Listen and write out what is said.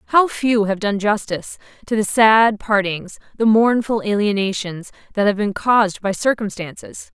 How few have done justice to the sad partings, the mournful alienations that have been caused by circumstances.